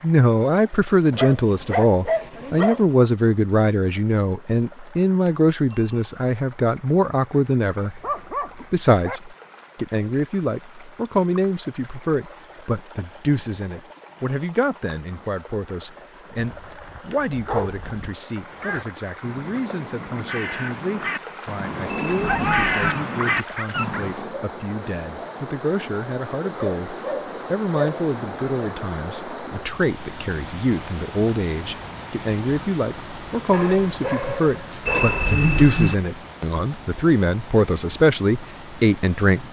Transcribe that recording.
No, I prefer the gentlest of all. I never was a very good rider, as you know, and in my grocery business I have got more awkward than ever. Besides, get angry if you like, or call me names if you prefer it, but the deuce is in it. "What have you got, then?" inquired Porthos. "And why do you call it a country seat?" "That is exactly the reason," said Planchet, timidly. "Why, I feel it does me good to contemplate a few dead." But the grocer had a heart of gold, ever mindful of the good old times, a trait that carries youth into old age. Get angry if you like, or call me names if you prefer it, but the deuce is in it. On, the three men, Porthos especially, ate and drank